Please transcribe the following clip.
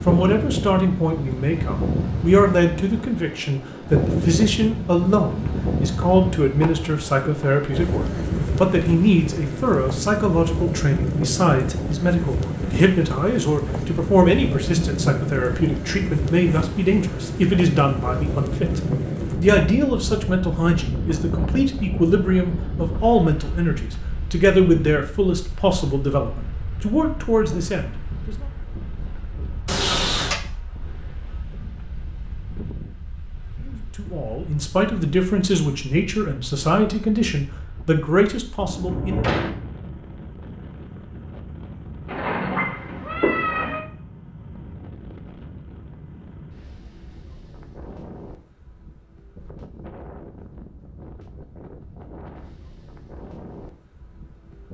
From whatever starting point we may come, we are led to the conviction that the physician alone is called to administer psychotherapeutic work, but that he needs a thorough psychological training besides his medical work. To hypnotize or to perform any persistent psychotherapeutic treatment may thus be dangerous if it is done by the unfit. The ideal of such mental hygiene is the complete equilibrium of all mental energies, together with their fullest possible development. To work towards this end does not to all, in spite of the differences which nature and society condition, the greatest possible inner